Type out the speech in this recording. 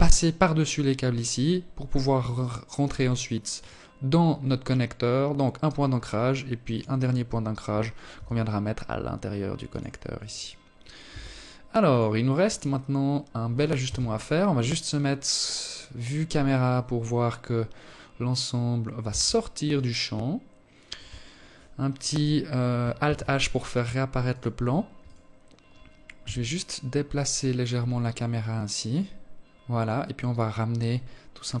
passer par-dessus les câbles ici pour pouvoir rentrer ensuite dans notre connecteur, donc un point d'ancrage et puis un dernier point d'ancrage qu'on viendra mettre à l'intérieur du connecteur ici. Alors, il nous reste maintenant un bel ajustement à faire. On va juste se mettre vue caméra pour voir que l'ensemble va sortir du champ. Un petit Alt-H pour faire réapparaître le plan. Je vais juste déplacer légèrement la caméra ainsi. Voilà, et puis on va ramener tout simplement